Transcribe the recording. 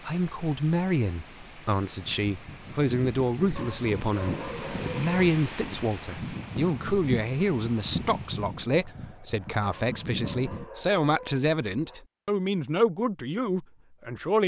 "I am called Marian," answered she, closing the door ruthlessly upon him. "Marian Fitzwalter." "You'll cool your heels in the stocks, Locksley," said Carfax viciously. "So much is evident. No means no good to you, and surely